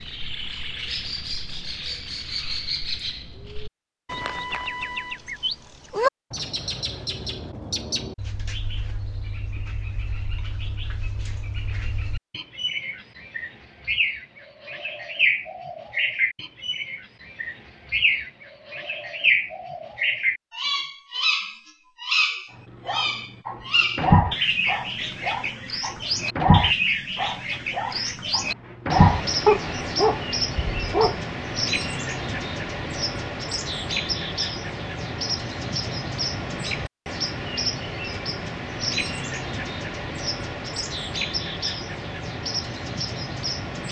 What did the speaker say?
(no speech)